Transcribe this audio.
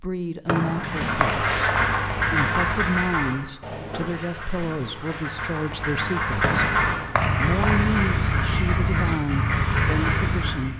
breed unnatural trust. Infected minds to their deaf pillows will discharge their secrets. More needs she the divine than the physician